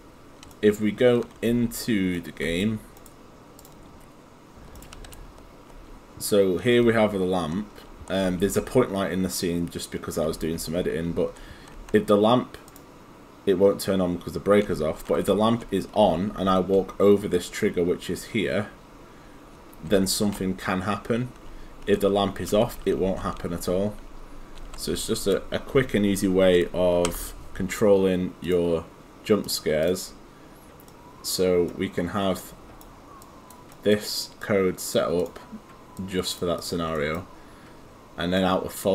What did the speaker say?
if we go into the game, so here we have the lamp. There's a point light in the scene just because I was doing some editing, but if the lamp, it won't turn on because the breaker's off, but if the lamp is on and I walk over this trigger which is here, then something can happen. If the lamp is off, it won't happen at all. So it's just a quick and easy way of controlling your jump scares. So we can have this code set up just for that scenario, and then out of